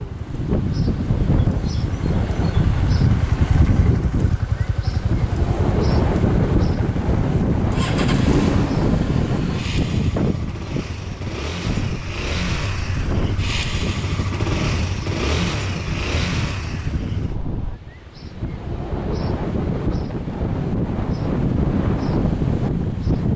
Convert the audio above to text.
(no speech)